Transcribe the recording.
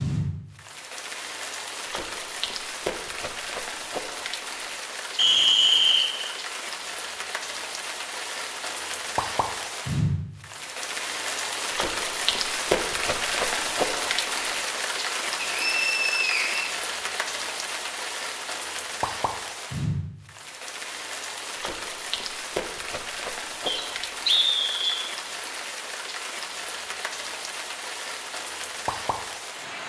(no speech)